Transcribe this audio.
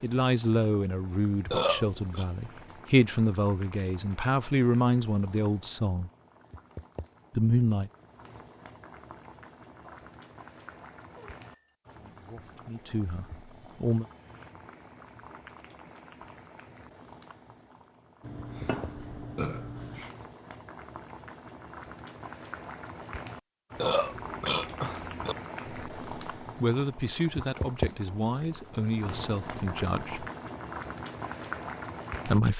It lies low in a rude but sheltered valley, hid from the vulgar gaze, and powerfully reminds one of the old song, The Moonlight. Waft me to her. Whether the pursuit of that object is wise, only yourself can judge. And my